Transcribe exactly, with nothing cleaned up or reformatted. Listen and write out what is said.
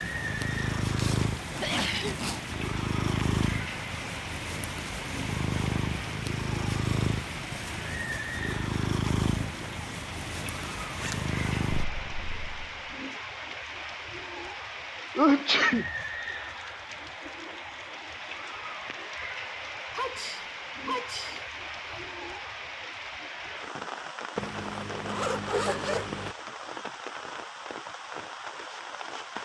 (no speech)